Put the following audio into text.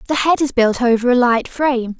The head is built over a light frame,